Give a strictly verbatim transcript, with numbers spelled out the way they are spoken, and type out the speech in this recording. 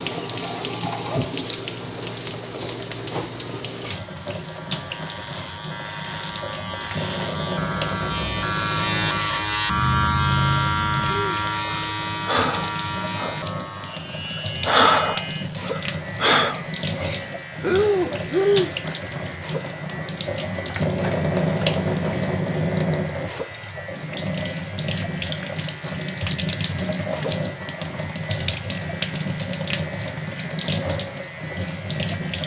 (no speech)